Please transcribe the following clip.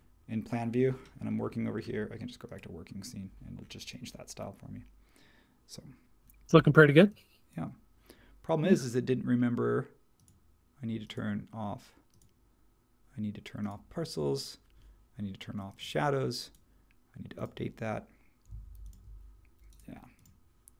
in plan view and I'm working over here, I can just go back to working scene and it'll just change that style for me. So it's looking pretty good. Yeah. Problem is it didn't remember I need to turn off parcels. I need to turn off shadows. I need to update that. Yeah.